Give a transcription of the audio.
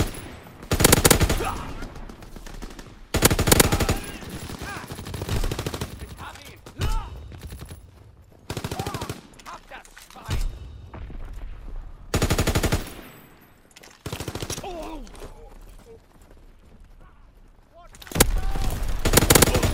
(no speech)